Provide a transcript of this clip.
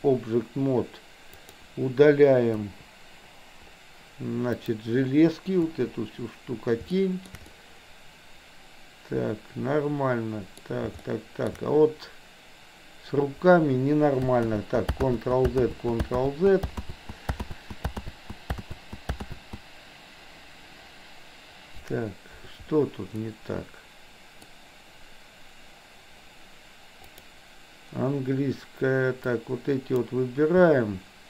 Object Mode. Удаляем, значит, железки, вот эту всю штукотень. Так, нормально. Так. А вот с руками ненормально. Так, Ctrl-Z, Ctrl-Z. Так, что тут не так? Английская. Так, вот эти вот выбираем.